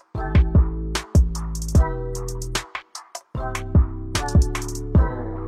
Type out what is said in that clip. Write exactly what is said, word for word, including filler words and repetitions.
(no speech)